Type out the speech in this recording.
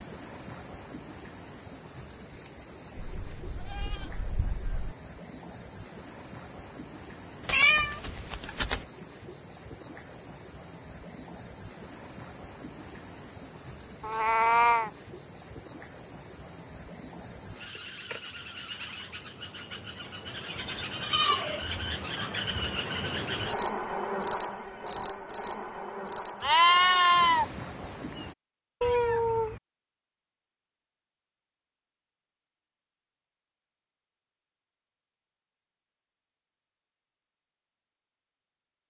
(no speech)